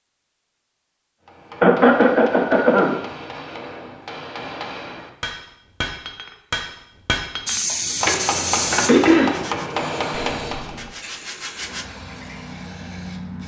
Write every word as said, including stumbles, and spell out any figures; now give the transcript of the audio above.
(no speech)